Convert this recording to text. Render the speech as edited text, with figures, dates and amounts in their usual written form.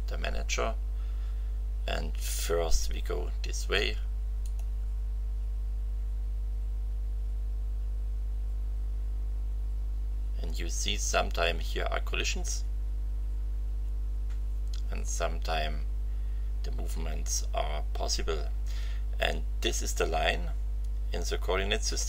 the manager, and first we go this way. And you see sometimes here are collisions, and sometimes the movements are possible. And this is the line in the coordinate system.